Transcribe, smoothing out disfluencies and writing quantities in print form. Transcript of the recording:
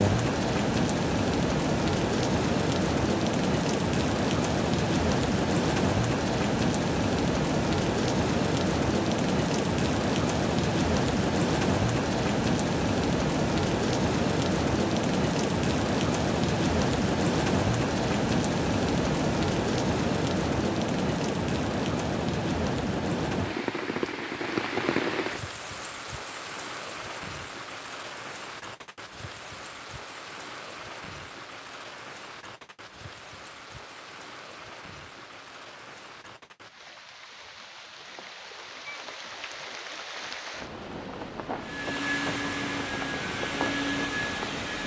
(no speech)